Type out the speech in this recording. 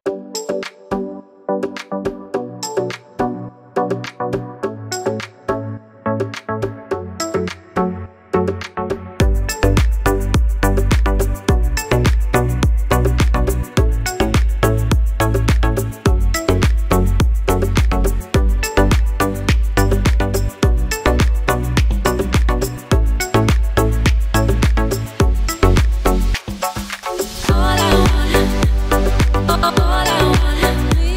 (no speech)